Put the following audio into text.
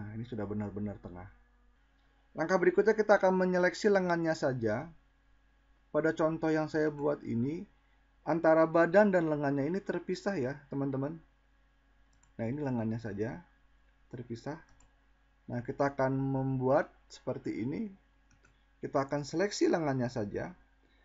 Nah, ini sudah benar-benar tengah. Langkah berikutnya kita akan menyeleksi lengannya saja. Pada contoh yang saya buat ini, antara badan dan lengannya ini terpisah ya teman-teman. Nah, ini lengannya saja terpisah. Nah, kita akan membuat seperti ini. Kita akan seleksi lengannya saja.